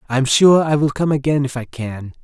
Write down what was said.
I'm sure I will come again if I can.